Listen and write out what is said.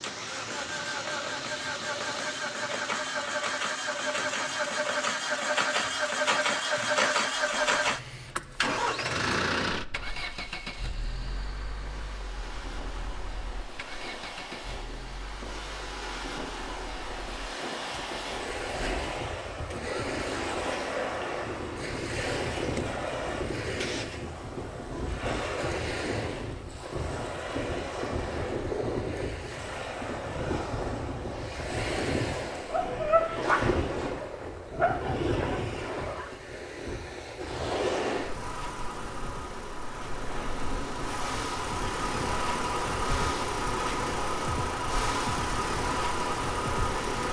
(no speech)